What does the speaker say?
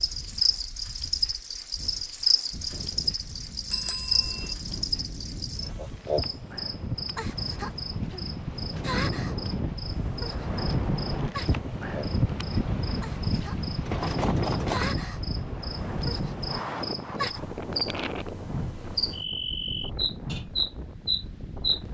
(no speech)